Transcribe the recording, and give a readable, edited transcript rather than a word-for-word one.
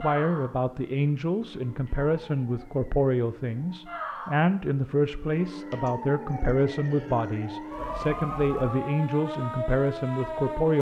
inquire about the angels in comparison with corporeal things, and, in the first place, about their comparison with bodies, secondly, of the angels in comparison with corporeal